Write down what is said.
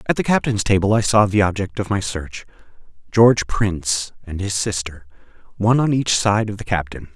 At the captain's table I saw the object of my search, George Prince and his sister, one on each side of the captain.